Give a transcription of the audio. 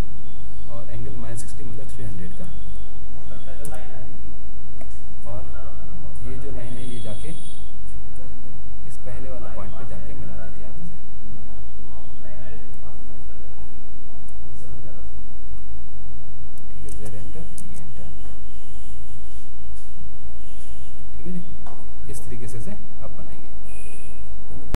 और एंगल -60 मतलब 300 का। और ये जो लाइन है ये जाके इस पहले वाला पॉइंट पे जाके मिला दीजिए आप इसे। ठीक है, Z एंटर, E एंटर। ठीक है जी, इस तरीके से आप बनाएंगे।